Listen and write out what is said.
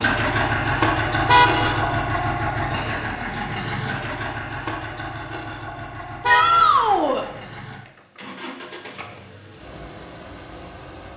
(no speech)